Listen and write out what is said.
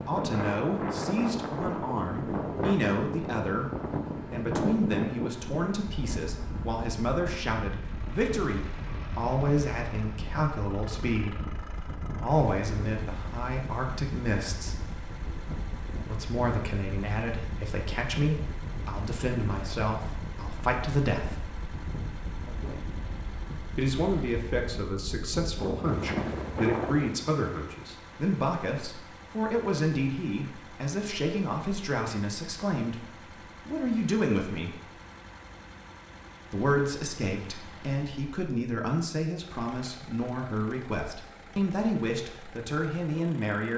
Autonoe seized one arm, Ino the other, and between them he was torn to pieces while his mother shouted, "Victory!" always at incalculable speed, always amid the high Arctic mists. "What's more," the Canadian added, "if they catch me, I'll defend myself. I'll fight to the death." It is one of the effects of a successful hunch that it breeds other hunches. Then Bacchus, for it was indeed he, as if shaking off his drowsiness, exclaimed, "What are you doing with me?" The words escaped, and he could neither unsay his promise nor her request, that he wished the Tyrrhenian Marier